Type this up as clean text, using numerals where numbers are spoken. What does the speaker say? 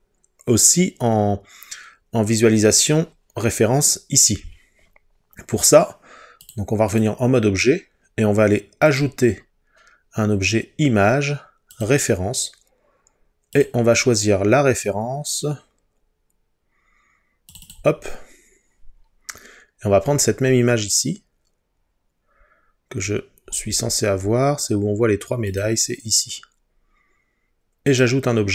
aussi en visualisation référence ici. Pour ça, donc on va revenir en mode objet et on va aller ajouter un objet image référence et on va choisir la référence. Hop. Et on va prendre cette même image ici que je suis censé avoir, c'est où on voit les 3 médailles, c'est ici. Et j'ajoute un objet.